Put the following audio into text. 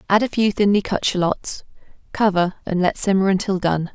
Add a few thinly cut shallots, cover and let simmer until done.